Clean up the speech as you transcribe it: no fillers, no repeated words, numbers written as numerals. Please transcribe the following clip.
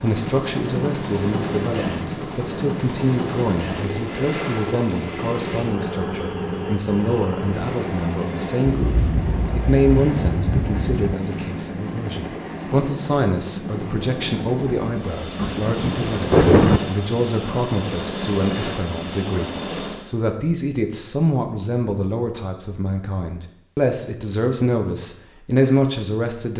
When a structure is arrested in its development but still continues growing until it closely resembles a corresponding structure in some lower and adult member of the same group, it may in one sense be considered as a case of reversion. Frontal sinus, or the projection over the eyebrows, is largely developed, and the jaws are prognathous to an ephemeral degree, so that these idiots somewhat resemble the lower types of mankind. Nevertheless, it deserves notice, inasmuch as arrested